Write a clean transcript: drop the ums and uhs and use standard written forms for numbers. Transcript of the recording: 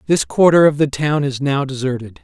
This quarter of the town is now deserted.